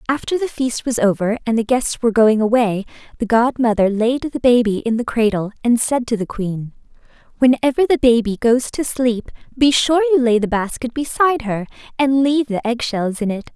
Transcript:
After the feast was over and the guests were going away, the godmother laid the baby in the cradle and said to the queen, "Whenever the baby goes to sleep, be sure you lay the basket beside her and leave the eggshells in it